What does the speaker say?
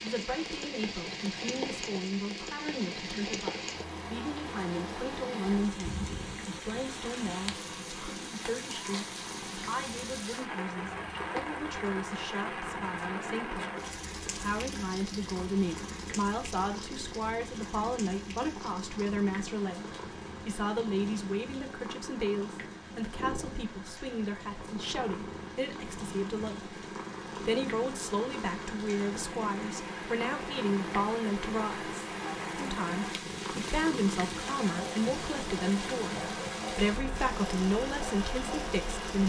It was a bright day in April, and Queenie was going were clattering up to Temple Bar, leaving behind them quaint old London town, its blank stone walls, its crooked, dirty streets, high gabled wooden houses, over which rose the sharp spire of St. Paul's, towering high into the golden air. Myles saw the two squires of the fallen knight run across to where their master lay. He saw the ladies waving their kerchiefs and veils, and the castle people swinging their hats and shouting in an ecstasy of delight. Then he rode slowly back to where the squires were now aiding the fallen knight to rise. In time, he found himself calmer and more collected than before, but every faculty no less intensely fixed than